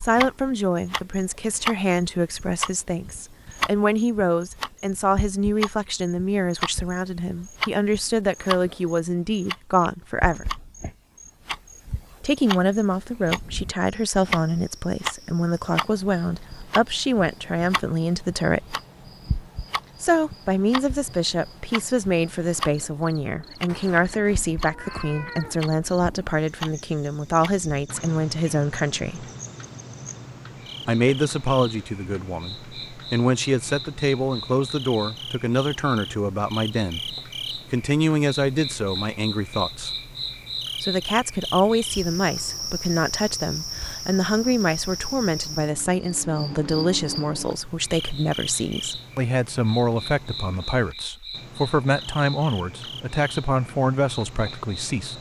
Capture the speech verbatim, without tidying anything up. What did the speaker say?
Silent from joy, the prince kissed her hand to express his thanks, and when he rose and saw his new reflection in the mirrors which surrounded him, he understood that Curlicue was indeed gone forever. Taking one of them off the rope, she tied herself on in its place, and when the clock was wound, up she went triumphantly into the turret. So, by means of this bishop, peace was made for the space of one year, and King Arthur received back the queen, and Sir Launcelot departed from the kingdom with all his knights and went to his own country. I made this apology to the good woman, and when she had set the table and closed the door, took another turn or two about my den, continuing as I did so my angry thoughts. So the cats could always see the mice, but could not touch them, and the hungry mice were tormented by the sight and smell of the delicious morsels which they could never seize. They had some moral effect upon the pirates, for from that time onwards, attacks upon foreign vessels practically ceased.